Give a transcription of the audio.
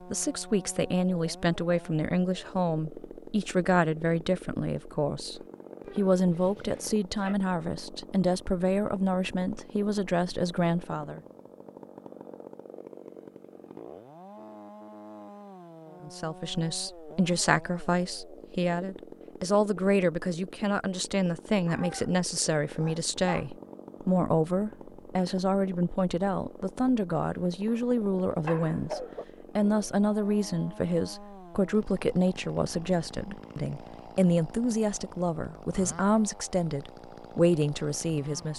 The 6 weeks they annually spent away from their English home, each regarded very differently, of course. He was invoked at seed time and harvest, and as purveyor of nourishment, he was addressed as grandfather. Selfishness and your sacrifice, he added, is all the greater because you cannot understand the thing that makes it necessary for me to stay. Moreover, as has already been pointed out, the thunder god was usually ruler of the winds, and thus another reason for his quadruplicate nature was suggested, in the enthusiastic lover with his arms extended, waiting to receive his mistress.